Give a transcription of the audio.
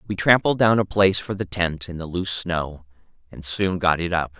We trampled down a place for the tent in the loose snow, and soon got it up.